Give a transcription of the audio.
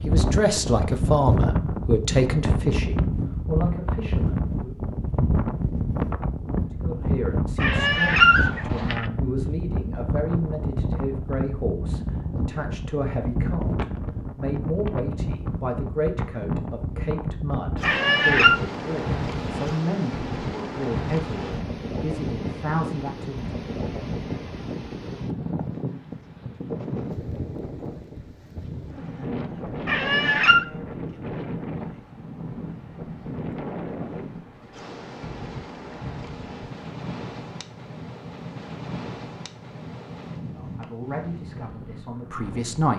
He was dressed like a farmer who had taken to fishing, or like a fisherman who appearance seemed strange to a man who was leading a very meditative grey horse attached to a heavy cart, made more weighty by the greatcoat of caked mud filled with water. So many people were abroad everywhere, busy with 1,000 activities. I've already discovered this on the previous night.